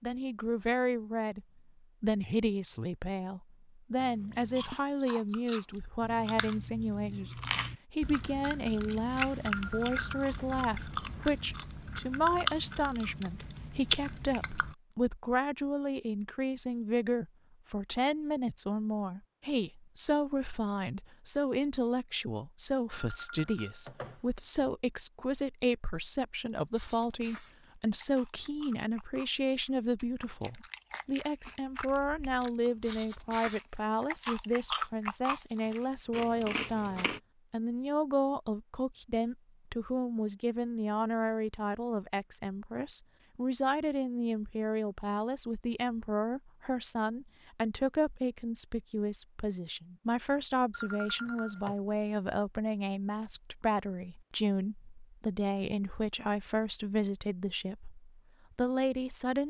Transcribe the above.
Then he grew very red, then hideously pale. Then, as if highly amused with what I had insinuated, he began a loud and boisterous laugh, which, to my astonishment, he kept up, with gradually increasing vigor, for 10 minutes or more. He, so refined, so intellectual, so fastidious, with so exquisite a perception of the faulty, and so keen an appreciation of the beautiful. The ex-emperor now lived in a private palace with this princess in a less royal style, and the Nyogo of Kokiden, to whom was given the honorary title of ex-empress, resided in the imperial palace with the emperor, her son, and took up a conspicuous position. My first observation was by way of opening a masked battery, June, the day in which I first visited the ship. The lady suddenly